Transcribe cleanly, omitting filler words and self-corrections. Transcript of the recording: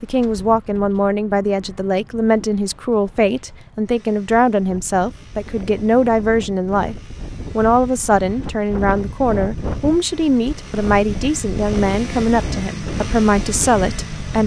The king was walking one morning by the edge of the lake, lamenting his cruel fate, and thinking of drowning himself, that could get no diversion in life, when all of a sudden, turning round the corner, whom should he meet but a mighty decent young man coming up to him, up her mind to sell it,